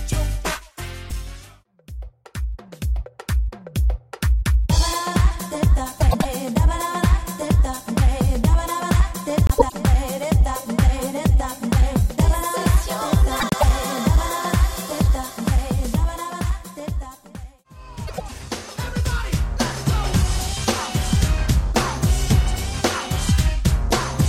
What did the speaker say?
(no speech)